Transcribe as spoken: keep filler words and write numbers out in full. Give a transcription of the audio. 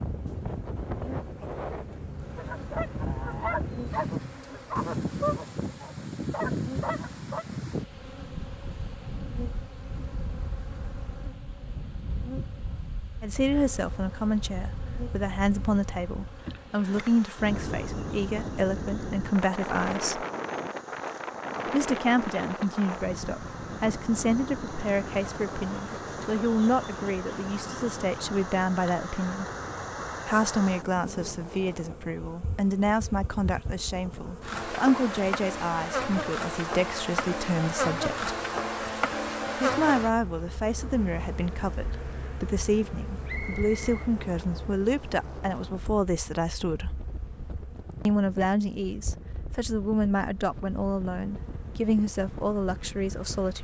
had seated herself on a common chair, with her hands upon the table, and was looking into Frank's face with eager, eloquent, and combative eyes. "Mister Camperdown," continued Greystock, "has consented to prepare a case for opinion, though he will not agree that the Eustace estate shall be bound by that opinion. Cast on me a glance of severe disapproval, and denounced my conduct as shameful, but uncle Jay Jay's eyes twinkled as he dexterously turned the subject. With my arrival the face of the mirror had been covered, but this evening the blue silken curtains were looped up, and it was before this that I stood. In one of lounging ease, such as a woman might adopt when all alone, giving herself all the luxuries of solitude.